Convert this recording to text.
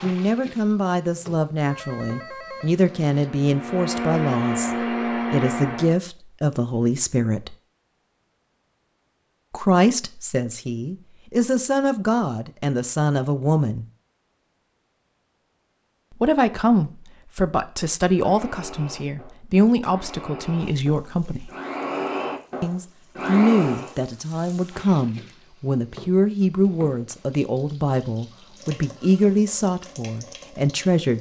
You never come by this love naturally, neither can it be enforced by laws. It is the gift of the Holy Spirit. Christ, says he, is the Son of God and the Son of a woman. What have I come for but to study all the customs here? The only obstacle to me is your company. Kings knew that a time would come when the pure Hebrew words of the Old Bible would be eagerly sought for and treasured